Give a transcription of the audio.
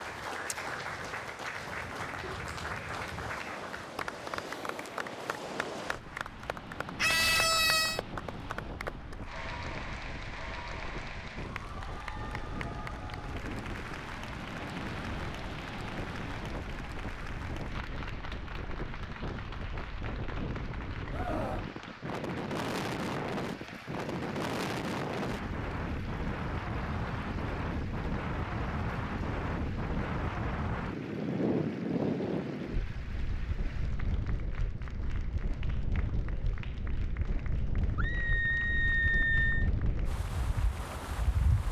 (no speech)